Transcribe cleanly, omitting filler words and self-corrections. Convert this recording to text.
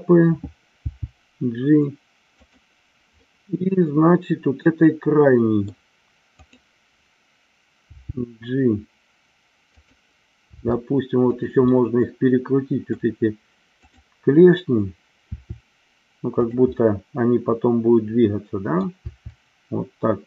G. И значит вот этой крайней G. Допустим, вот еще можно их перекрутить, вот эти клешни. Ну, как будто они потом будут двигаться, да? Вот так.